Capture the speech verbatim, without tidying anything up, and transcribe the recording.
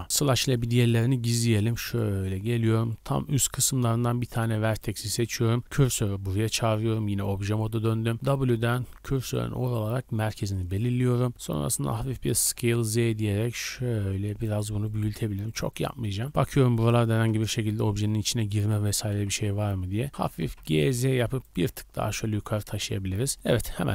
Slash ile bir diğerlerini gizleyelim. Şöyle geliyorum. Tam üst kısımlarından bir tane vertex'i seçiyorum. Kürsörü buraya çağırıyorum. Yine obje moda döndüm. W'den kürsörün olarak merkezini belirliyorum. Sonrasında hafif bir scale Z diyerek şöyle biraz bunu büyütebilirim. Çok yapmayacağım. Bakıyorum buralarda herhangi bir şekilde objenin içine girme vesaire bir şey var mı diye. Hafif G Z yapıp bir tık daha şöyle yukarı taşıyabiliriz. Evet, hemen